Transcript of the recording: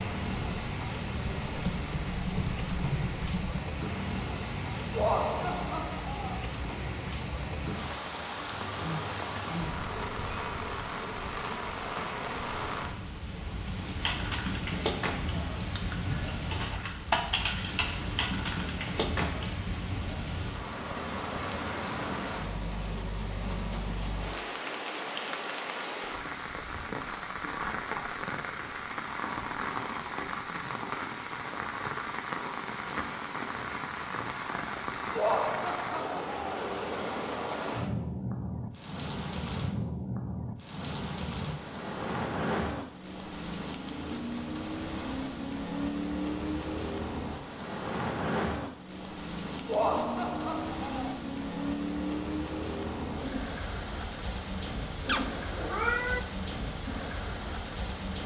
(no speech)